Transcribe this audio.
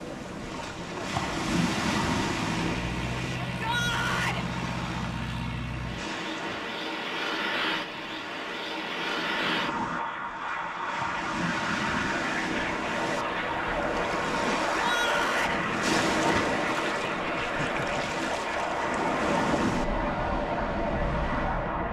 (no speech)